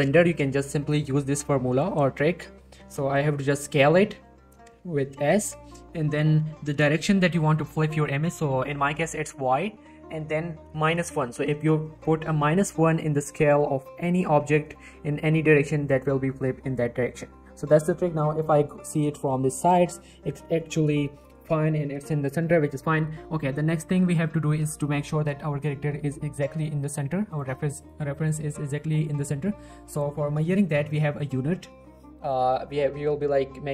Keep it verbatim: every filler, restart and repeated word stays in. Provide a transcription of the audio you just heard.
Blender, you can just simply use this formula or trick. So I have to just scale it with S, and then the direction that you want to flip your image, so in my case it's Y, and then minus one. So if you put a minus one in the scale of any object in any direction, that will be flipped in that direction. So that's the trick. Now if I see it from the sides, it's actually fine and it's in the center, which is fine. Okay, the next thing we have to do is to make sure that our character is exactly in the center, our reference reference is exactly in the center. So for measuring that, we have a unit. Uh, we have, we will be like